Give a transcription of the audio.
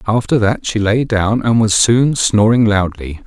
After that she lay down and was soon snoring loudly.